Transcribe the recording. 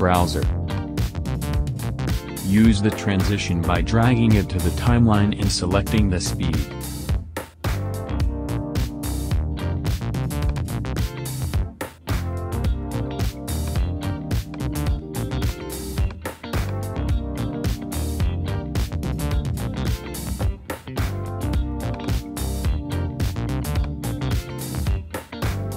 browser. Use the transition by dragging it to the timeline and selecting the speed.